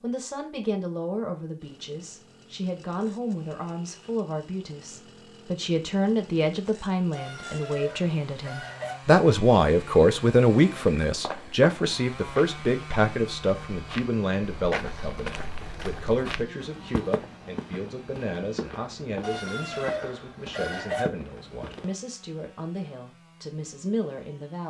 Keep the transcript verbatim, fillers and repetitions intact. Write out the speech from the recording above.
When the sun began to lower over the beaches, she had gone home with her arms full of arbutus, but she had turned at the edge of the pine land and waved her hand at him. That was why, of course, within a week from this, Jeff received the first big packet of stuff from the Cuban Land Development Company, with colored pictures of Cuba and fields of bananas and haciendas and insurrectos with machetes and heaven knows what. Missus Stewart on the hill to Missus Miller in the valley.